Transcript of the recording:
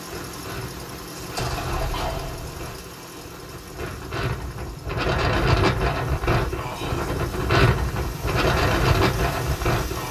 (no speech)